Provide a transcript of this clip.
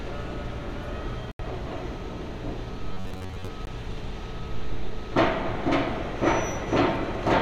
(no speech)